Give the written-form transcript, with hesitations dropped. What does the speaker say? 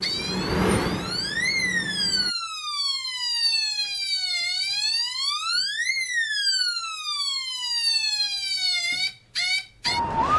(no speech)